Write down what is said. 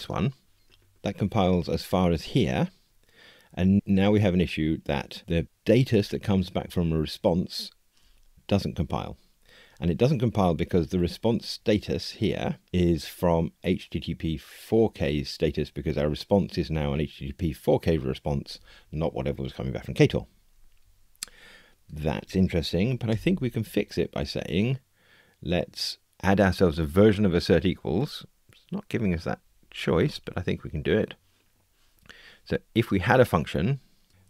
one. That compiles as far as here. And now we have an issue that the data that comes back from a response doesn't compile. And it doesn't compile because the response status here is from HTTP 4K's status, because our response is now an HTTP 4K response, not whatever was coming back from Ktor. That's interesting, but I think we can fix it by saying, let's add ourselves a version of assert equals. It's not giving us that choice, but I think we can do it. So if we had a function